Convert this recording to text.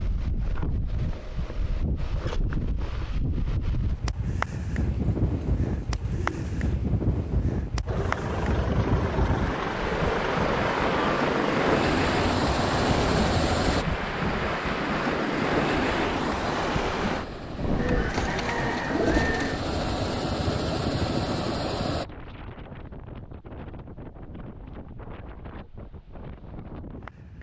(no speech)